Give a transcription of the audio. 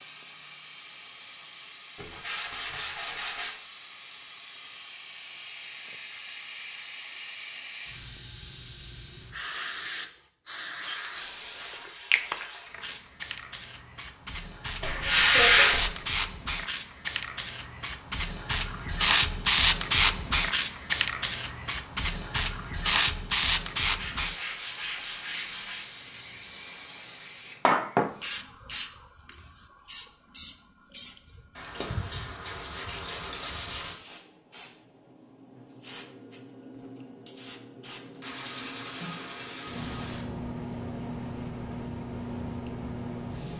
(no speech)